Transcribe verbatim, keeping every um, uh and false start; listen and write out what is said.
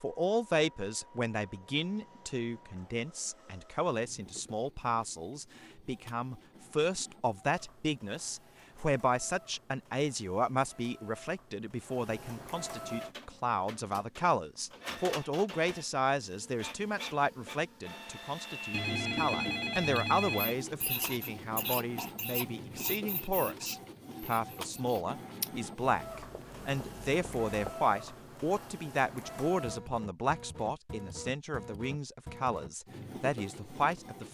For all vapours, when they begin to condense and coalesce into small parcels, become first of that bigness, whereby such an azure must be reflected before they can constitute clouds of other colours. For at all greater sizes there is too much light reflected to constitute this colour, and there are other ways of conceiving how bodies may be exceeding porous. Particles smaller is black, and therefore their white ought to be that which borders upon the black spot in the centre of the rings of colours, that is, the white of the